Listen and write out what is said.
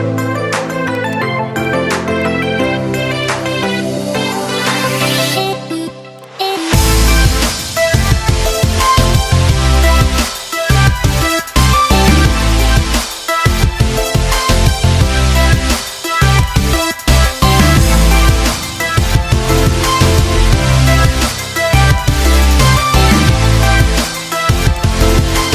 (no speech)